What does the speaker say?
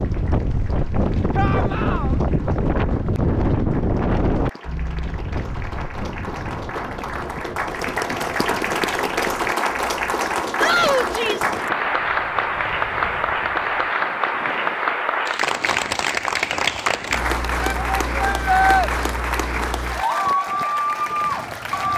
Come on!